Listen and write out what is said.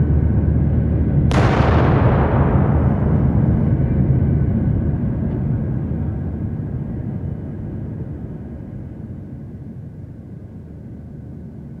(no speech)